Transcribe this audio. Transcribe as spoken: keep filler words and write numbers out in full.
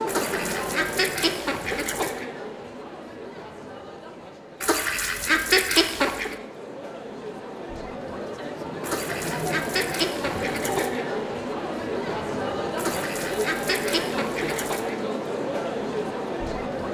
(no speech)